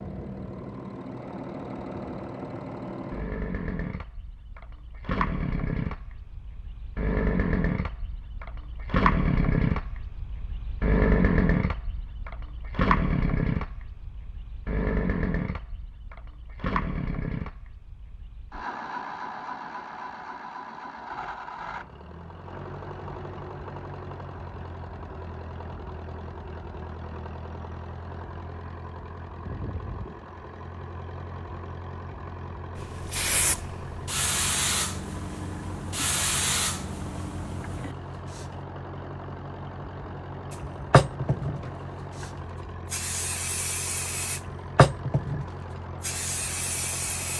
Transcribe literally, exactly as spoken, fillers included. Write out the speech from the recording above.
(no speech)